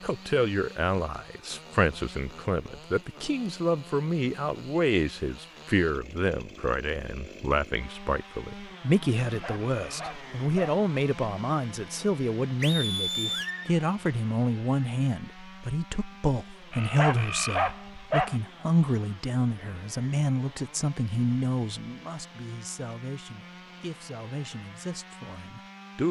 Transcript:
Go tell your allies, Francis and Clement, that the king's love for me outweighs his fear of them, cried Anne, laughing spitefully. Mickey had it the worst, and we had all made up our minds that Sylvia would marry Mickey. He had offered him only one hand, but he took both and held her so, looking hungrily down at her as a man looks at something he knows must be his salvation, if salvation exists for him.